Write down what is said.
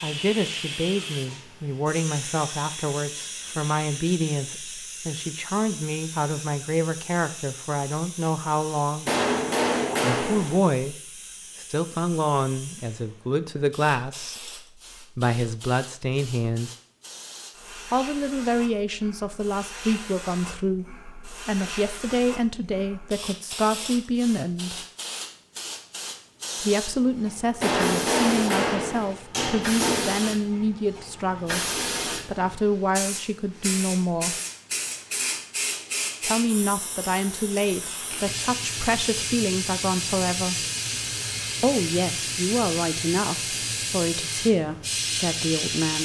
I did as she bade me, rewarding myself afterwards for my obedience, and she charmed me out of my graver character for I don't know how long. The poor boy still clung on as if glued to the glass by his blood-stained hands. All the little variations of the last week were gone through, and of yesterday and today there could scarcely be an end. The absolute necessity of seeming like herself produced then an immediate struggle, but after a while she could do no more. Tell me not that I am too late, that such precious feelings are gone forever. Oh yes, you are right enough, for it is here, said the old man.